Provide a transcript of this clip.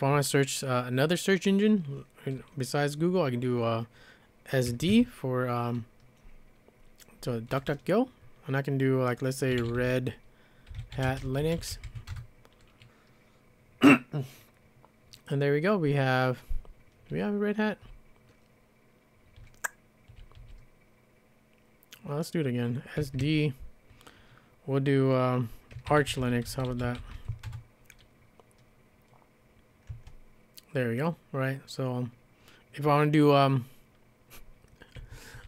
If I want to search another search engine besides Google, I can do SD for so DuckDuckGo, and I can do like, let's say Red Hat Linux. And there we go. We have a Red Hat. Well, let's do it again. SD. We'll do Arch Linux. How about that? There we go. Right. So if I want to do